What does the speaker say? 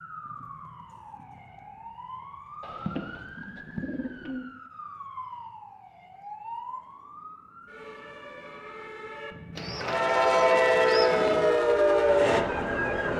(no speech)